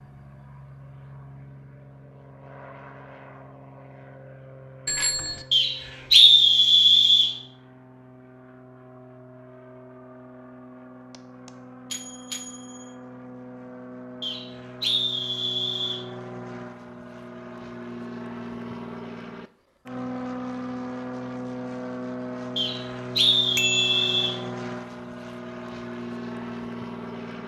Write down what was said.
(no speech)